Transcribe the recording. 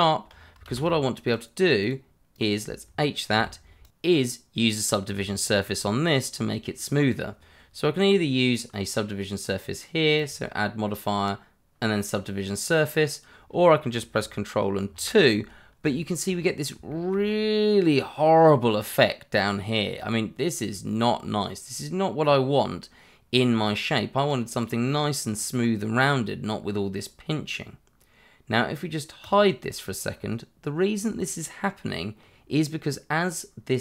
sharp, because what I want to be able to do is, let's H that, is use a subdivision surface on this to make it smoother. So I can either use a subdivision surface here, so add modifier and then subdivision surface, or I can just press Ctrl and 2, but you can see we get this really horrible effect down here. I mean, this is not nice. This is not what I want in my shape. I wanted something nice and smooth and rounded, not with all this pinching. Now, if we just hide this for a second, the reason this is happening is because as this